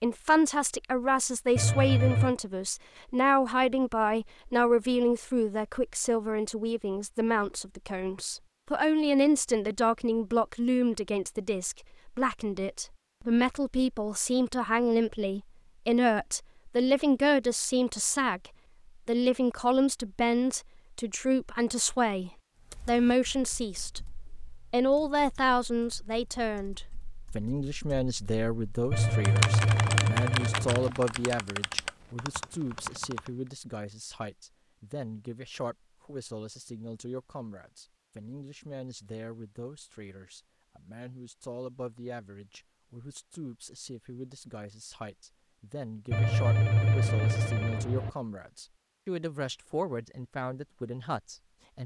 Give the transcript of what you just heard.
In fantastic arrases they swayed in front of us, now hiding by, now revealing through their quicksilver interweavings the mounts of the cones. For only an instant the darkening block loomed against the disc, blackened it. The metal people seemed to hang limply, inert. The living girders seemed to sag, the living columns to bend, to droop and to sway. Their motion ceased. In all their thousands they turned. If an Englishman is there with those traders, a man who is tall above the average, or who stoops as if he would disguise his height, then give a sharp whistle as a signal to your comrades. If an Englishman is there with those traders, a man who is tall above the average, or who stoops as if he would disguise his height, then give a sharp whistle as a signal to your comrades. She would have rushed forward and found that wooden hut, and